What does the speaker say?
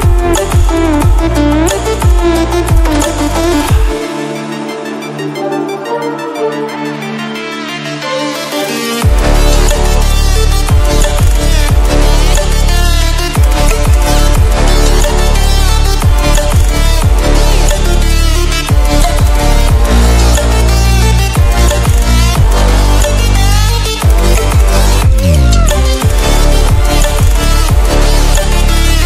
(no speech)